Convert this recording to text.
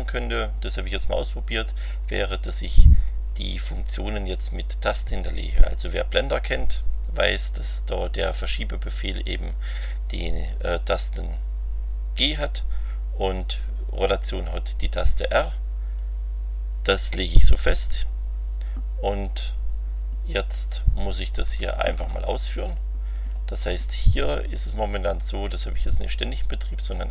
könnte, das habe ich jetzt mal ausprobiert, wäre, dass ich die Funktionen jetzt mit Tasten hinterlege. Also wer Blender kennt, weiß, dass da der Verschiebebefehl eben die Tasten G hat und Rotation hat die Taste R. Das lege ich so fest und jetzt muss ich das hier einfach mal ausführen. Das heißt, hier ist es momentan so, das habe ich jetzt nicht ständig in Betrieb, sondern